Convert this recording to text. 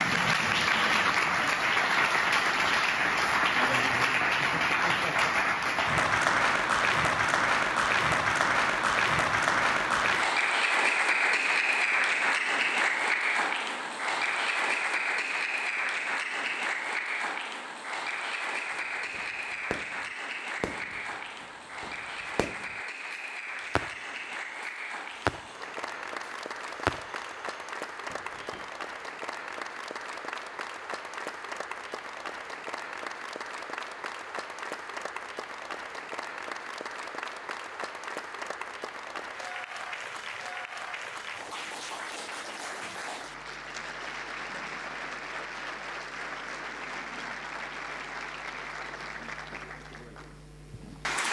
(no speech)